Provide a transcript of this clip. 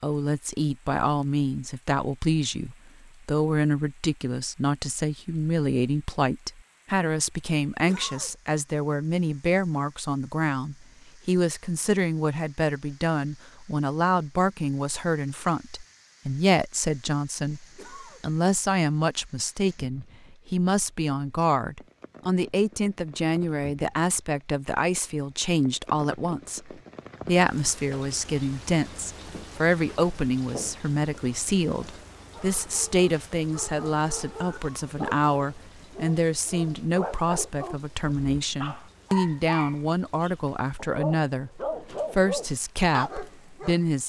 Oh, let's eat by all means, if that will please you, though we're in a ridiculous, not to say humiliating plight." Hatteras became anxious, as there were many bear marks on the ground. He was considering what had better be done, when a loud barking was heard in front. "And yet," said Johnson, "unless I am much mistaken, he must be on guard." On the 18th of January, the aspect of the ice field changed all at once. The atmosphere was getting dense, for every opening was hermetically sealed. This state of things had lasted upwards of an hour, and there seemed no prospect of a termination. Bringing down one article after another, first his cap, then his